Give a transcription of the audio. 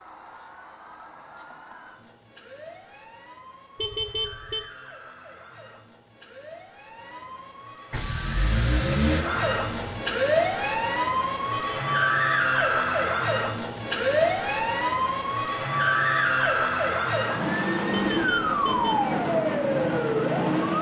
(no speech)